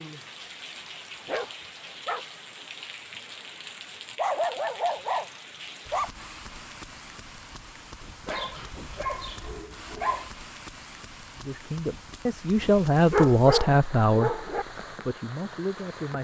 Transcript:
This kingdom. Yes, you shall have the lost half hour, but you must look after my